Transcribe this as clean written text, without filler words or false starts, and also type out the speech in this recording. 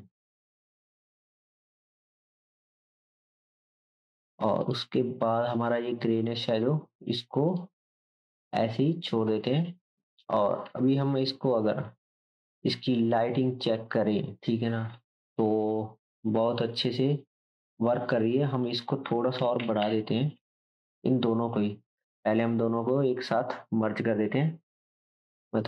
और उसके बाद हमारा ये ग्रेनेस शैडो इसको ऐसे ही छोड़ देते हैं। और अभी हम इसको अगर इसकी लाइटिंग चेक करें, ठीक है ना, तो बहुत अच्छे से वर्क कर रही है। हम इसको थोड़ा सा और बढ़ा देते हैं, इन दोनों को ही। पहले हम दोनों को एक साथ मर्ज कर देते हैं।